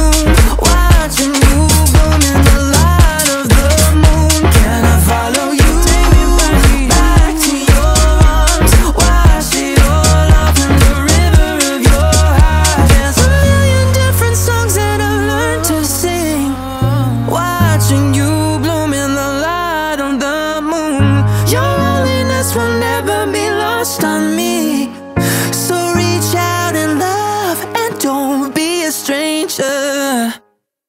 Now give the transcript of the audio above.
Watch you move on in the light of the moon. Can I follow you? Take me back to your arms. Wash it all off in the river of your heart. There's a million different songs that I've learned to sing. Watching you bloom in the light of the moon. Your loneliness will never be lost on me. So reach out and love, and don't be a stranger.